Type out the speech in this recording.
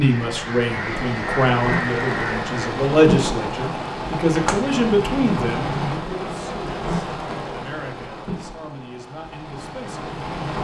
must reign between the Crown and the other branches of the legislature, because a collision between them